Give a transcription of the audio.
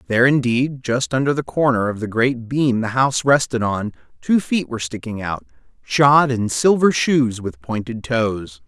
There indeed, just under the corner of the great beam the house rested on, 2 feet were sticking out, shod in silver shoes with pointed toes.